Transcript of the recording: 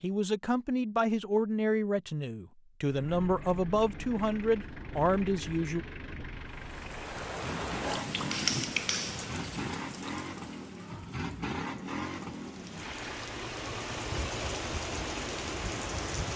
He was accompanied by his ordinary retinue, to the number of above 200, armed as usual.